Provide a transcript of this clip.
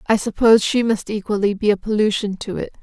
I suppose she must equally be a pollution to it.